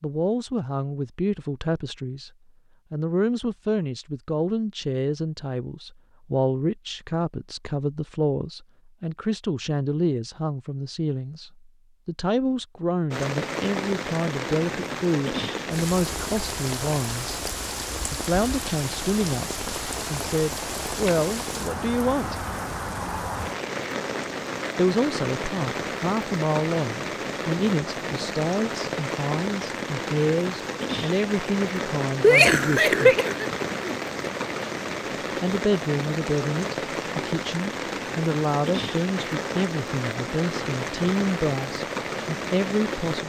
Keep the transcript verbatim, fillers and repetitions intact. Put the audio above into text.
The walls were hung with beautiful tapestries, and the rooms were furnished with golden chairs and tables, while rich carpets covered the floors, and crystal chandeliers hung from the ceilings. The tables groaned under every kind of delicate food and the most costly wines. The flounder came swimming up and said, "Well, what do you want?" There was also a park half a mile long, and in it were stags and hinds and hares and everything of the kind one could wish for. And a bedroom with a bed in it, a kitchen, and a larder furnished with everything of the best in tin and brass, and every possible